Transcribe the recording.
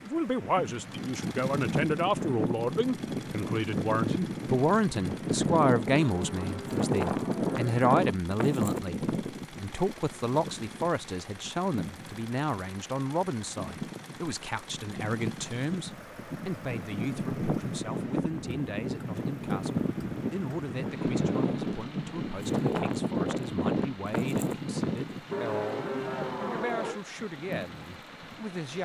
It will be wisest that you should go unattended after all, lordling, concluded Warrington. For Warrington, the Squire of Gamelesmere was there, and had eyed him malevolently, and talk with the Locksley foresters had shown them to be now ranged on Robin's side. It was couched in arrogant terms, and bade the youth report himself within 10 days at Nottingham Castle, in order that the question on his appointment to a post in the King's foresters might be weighed and considered. Well, maybe I shall shoot again with his